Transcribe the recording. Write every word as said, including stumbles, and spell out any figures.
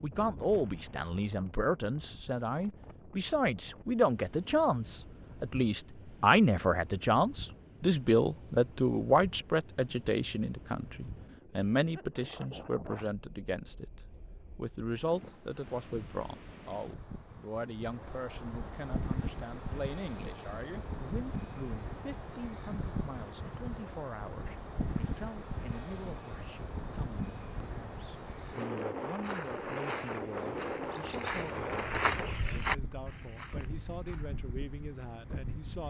We can't all be Stanleys and Burtons, said I. Besides, we don't get the chance. At least, I never had the chance. This bill led to widespread agitation in the country, and many petitions were presented against it, with the result that it was withdrawn. Oh, you are the young person who cannot understand plain English, are you? The wind blew fifteen hundred miles in twenty-four hours. We fell in the middle of Russia, tumbling perhaps. When you are wondering what place in the world, you should know it is doubtful, but he saw the inventor waving his hand, and he saw